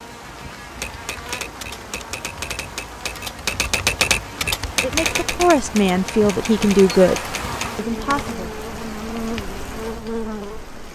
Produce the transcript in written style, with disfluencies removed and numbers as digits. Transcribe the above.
It makes the forest man feel that he can do good. It's impossible.